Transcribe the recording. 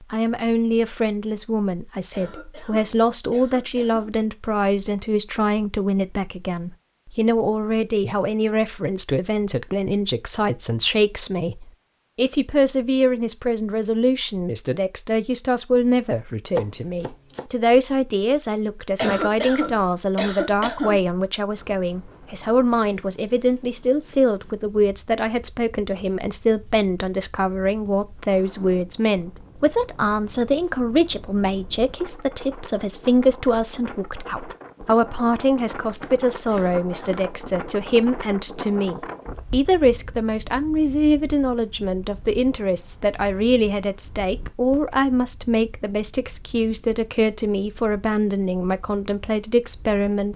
"I am only a friendless woman," I said, "who has lost all that she loved and prized and who is trying to win it back again. You know already how any reference to events at Gleninch excites and shakes me. If he persevere in his present resolution, Mr. Dexter, Eustace will never return to me." To those ideas I looked as my guiding stars along the dark way on which I was going. His whole mind was evidently still filled with the words that I had spoken to him and still bent on discovering what those words meant. With that answer, the incorrigible Major kissed the tips of his fingers to us and walked out. Our parting has caused bitter sorrow, Mr. Dexter, to him and to me. Either risk the most unreserved acknowledgment of the interests that I really had at stake, or I must make the best excuse that occurred to me for abandoning my contemplated experiment